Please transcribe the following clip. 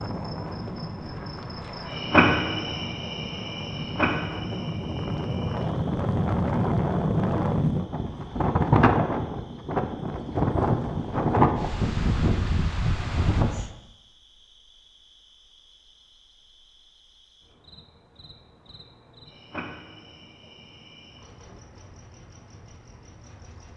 (no speech)